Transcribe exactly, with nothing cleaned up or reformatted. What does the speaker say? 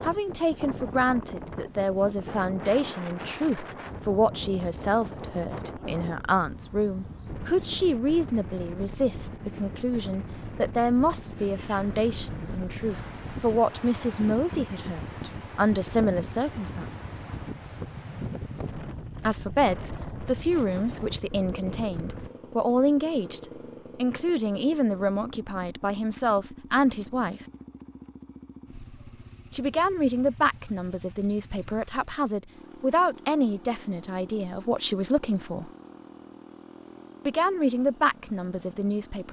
Having taken for granted that there was a foundation in truth for what she herself had heard in her aunt's room, could she reasonably resist the conclusion that there must be a foundation in truth for what Missus Mosey had heard under similar circumstances? As for beds, the few rooms which the inn contained were all engaged, including even the room occupied by himself and his wife. She began reading the back numbers of the newspaper at haphazard, without any definite idea of what she was looking for. Began reading the back numbers of the newspaper